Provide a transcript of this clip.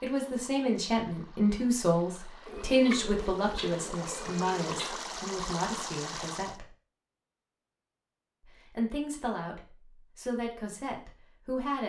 It was the same enchantment in two souls, tinged with voluptuousness in Marius and with modesty in Cosette. And things fell out, so that Cosette, who had